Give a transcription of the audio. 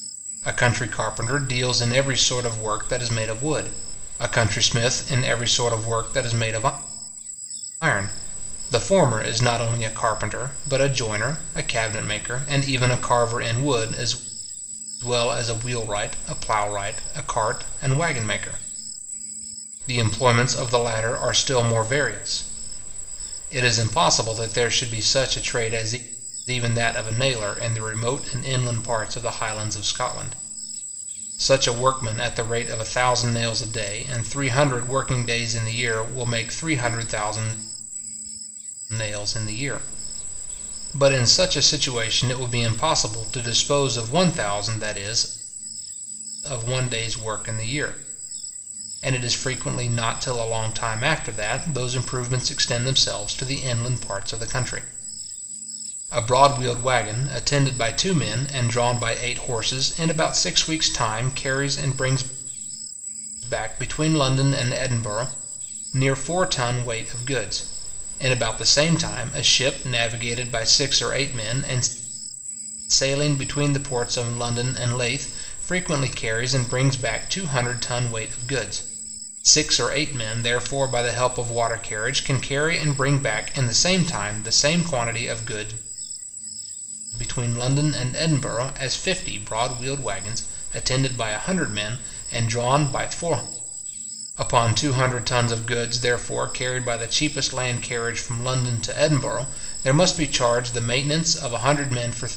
A country carpenter deals in every sort of work that is made of wood; a country smith in every sort of work that is made of iron. The former is not only a carpenter, but a joiner, a cabinet maker, and even a carver in wood, as well as a wheelwright, a plowwright, a cart and waggon maker. The employments of the latter are still more various. It is impossible that there should be such a trade as even that of a nailer in the remote and inland parts of the Highlands of Scotland. Such a workman, at the rate of 1,000 nails a day, and 300 working days in the year, will make 300,000 nails in the year. But in such a situation it would be impossible to dispose of 1,000, that is, of 1 day's work in the year. And it is frequently not till a long time after that those improvements extend themselves to the inland parts of the country. A broad-wheeled waggon, attended by 2 men, and drawn by 8 horses, in about 6 weeks' time carries and brings back between London and Edinburgh near 4 ton weight of goods. In about the same time, a ship navigated by 6 or 8 men, and sailing between the ports of London and Leith, frequently carries and brings back 200 ton weight of goods. 6 or 8 men, therefore, by the help of water carriage, can carry and bring back in the same time the same quantity of goods between London and Edinburgh as 50 broad-wheeled waggons, attended by 100 men, and drawn by 400. Upon 200 tons of goods, therefore, carried by the cheapest land carriage from London to Edinburgh, there must be charged the maintenance of 100 men for